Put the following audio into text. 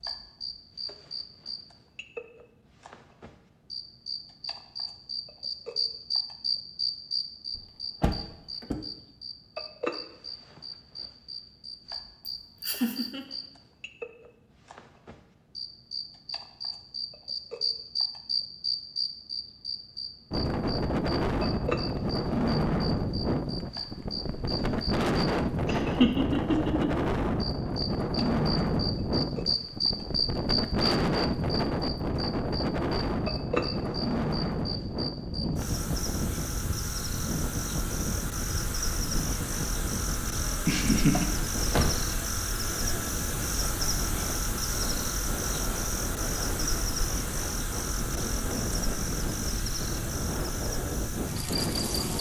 (no speech)